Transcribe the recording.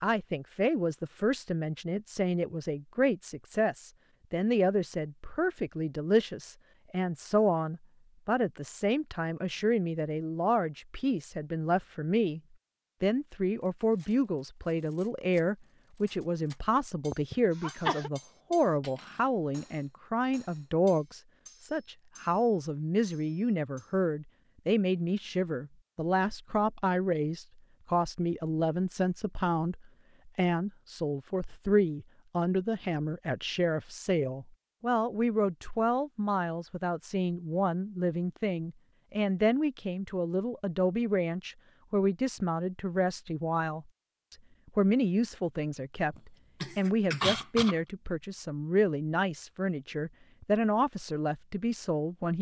I think Fay was the first to mention it, saying it was a great success. Then the other said perfectly delicious, and so on, but at the same time assuring me that a large piece had been left for me. Then 3 or 4 bugles played a little air, which it was impossible to hear because of the horrible howling and crying of dogs. Such howls of misery you never heard. They made me shiver. The last crop I raised cost me 11 cents a pound, and sold for 3 under the hammer at Sheriff's sale. Well, we rode 12 miles without seeing one living thing, and then we came to a little adobe ranch where we dismounted to rest a while, where many useful things are kept, and we have just been there to purchase some really nice furniture that an officer left to be sold when he